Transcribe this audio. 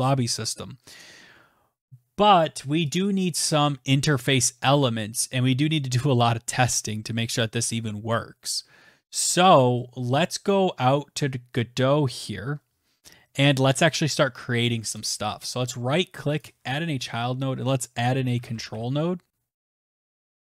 lobby system. But we do need some interface elements, and we do need to do a lot of testing to make sure that this even works. So let's go out to Godot here, and let's actually start creating some stuff. So let's right click, add in a child node, and let's add in a control node.